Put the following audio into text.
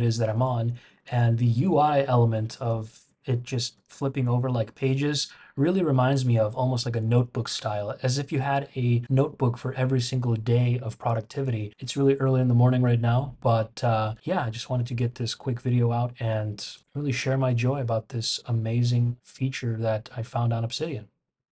is that I'm on, and the UI element of it just flipping over like pages really reminds me of almost like a notebook style, as if you had a notebook for every single day of productivity. It's really early in the morning right now, but yeah, I just wanted to get this quick video out and really share my joy about this amazing feature that I found on Obsidian.